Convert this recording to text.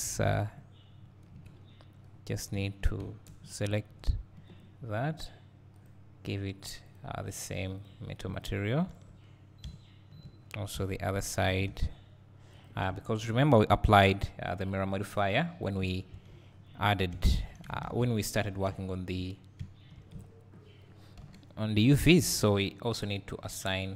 just need to select that, give it the same metamaterial. Also the other side, because remember we applied the mirror modifier when we added when we started working on the UVs, so we also need to assign